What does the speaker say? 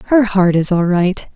Her heart is all right.